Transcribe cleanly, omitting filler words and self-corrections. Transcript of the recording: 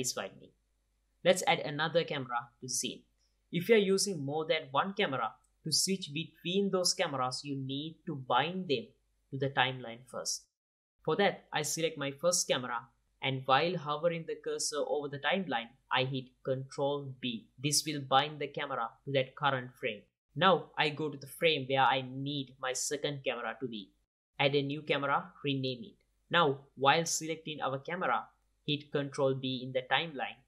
is widening. Let's add another camera to the scene. If you are using more than one camera, to switch between those cameras, you need to bind them to the timeline first. For that, I select my first camera, and while hovering the cursor over the timeline, I hit Ctrl B. This will bind the camera to that current frame. Now I go to the frame where I need my second camera to be. Add a new camera, rename it. Now while selecting our camera, hit Ctrl B in the timeline